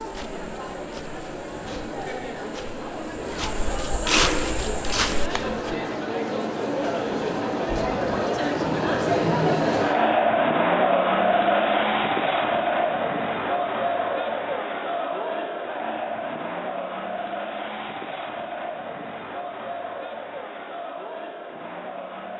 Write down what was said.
(no speech)